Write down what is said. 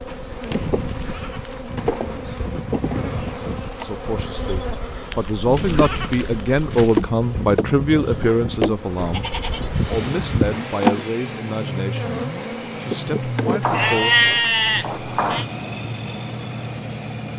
So cautiously, but resolving not to be again overcome by trivial appearances of alarm, or misled by a raised imagination, she stepped quietly forward